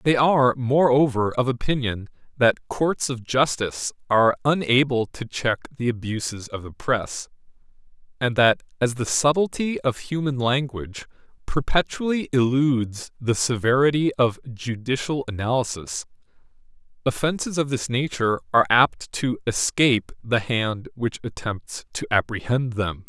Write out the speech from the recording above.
They are, moreover, of opinion that courts of justice are unable to check the abuses of the press, and that as the subtlety of human language perpetually eludes the severity of judicial analysis, offenses of this nature are apt to escape the hand which attempts to apprehend them.